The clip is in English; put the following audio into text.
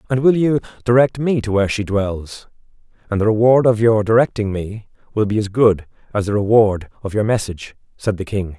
And will you direct me to where she dwells? And the reward of your directing me will be as good as the reward of your message, said the king.